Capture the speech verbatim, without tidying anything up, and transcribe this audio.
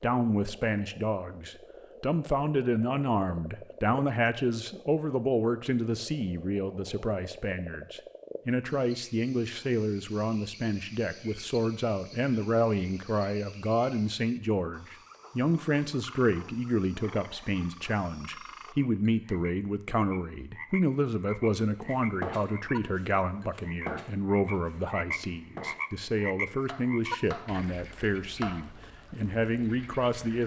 Down with Spanish dogs. Dumbfounded and unarmed, down the hatches, over the bulwarks, into the sea reeled the surprised Spaniards. In a trice the English sailors were on the Spanish deck, with swords out, and the rallying cry of God and Saint George. Young Francis Drake eagerly took up Spain's challenge. He would meet the raid with counter-raid. Queen Elizabeth was in a quandary how to treat her gallant buccaneer and rover of the high seas, to sail the first English ship on that fair sea, and having recrossed the